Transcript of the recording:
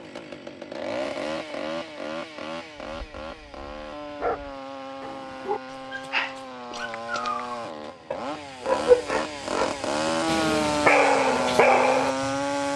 (no speech)